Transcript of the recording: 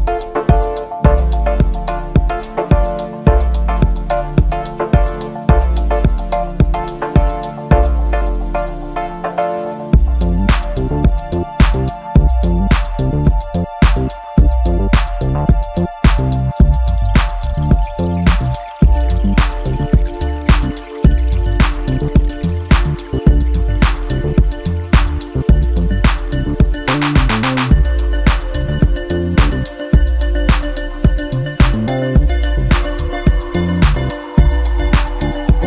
(no speech)